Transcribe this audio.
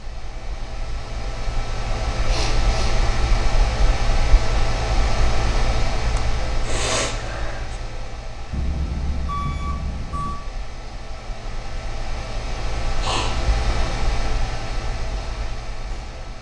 (no speech)